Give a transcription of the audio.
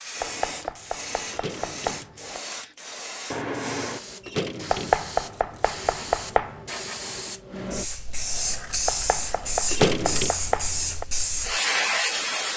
(no speech)